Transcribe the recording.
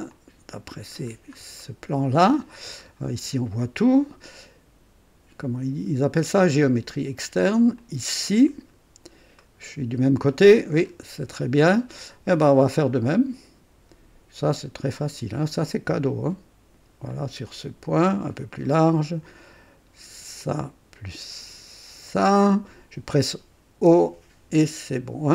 d'après ce plan-là. Ici, on voit tout. Comment ils appellent ça? Géométrie externe. Ici, je suis du même côté. Oui, c'est très bien. Eh bien, on va faire de même. Ça, c'est très facile. Hein. Ça, c'est cadeau. Hein. Voilà, sur ce point, un peu plus large. Ça, plus ça. Je presse O et c'est bon. Hein.